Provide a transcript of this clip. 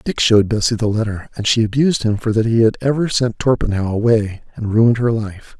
Dick showed Bessie the letter, and she abused him for that he had ever sent Torpenhow away and ruined her life.